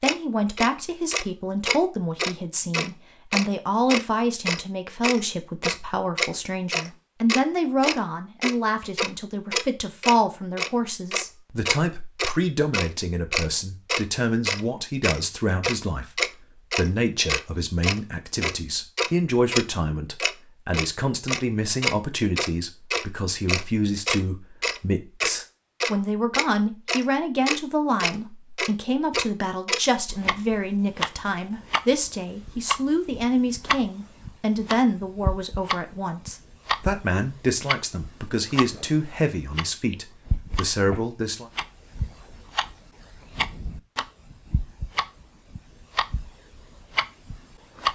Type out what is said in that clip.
Then he went back to his people and told them what he had seen, and they all advised him to make fellowship with this powerful stranger. And then they rode on and laughed at him till they were fit to fall from their horses. The type predominating in a person determines what he does throughout his life, the nature of his main activities. He enjoys retirement and is constantly missing opportunities because he refuses to mix. When they were gone, he ran again to the line and came up to the battle just in the very nick of time. This day he slew the enemy's king, and then the war was over at once. That man dislikes them because he is too heavy on his feet. The cerebral dislike.